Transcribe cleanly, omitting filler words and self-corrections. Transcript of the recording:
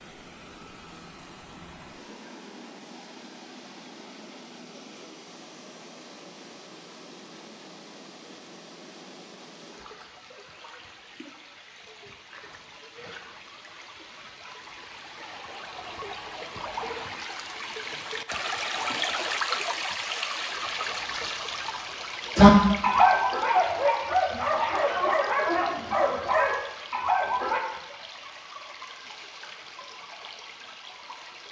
(no speech)